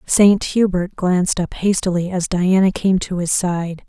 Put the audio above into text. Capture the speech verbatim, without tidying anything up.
Saint Hubert glanced up hastily as Diana came to his side.